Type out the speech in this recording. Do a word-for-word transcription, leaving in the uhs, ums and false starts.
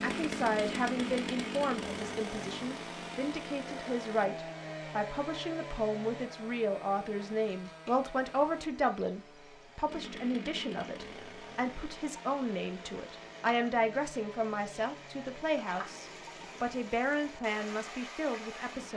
Akenside, having been informed of this imposition, vindicated his right by publishing the poem with its real author's name. Galt went over to Dublin, published an edition of it, and put his own name to it. I am digressing from myself to the playhouse, but a barren plan must be filled with episodes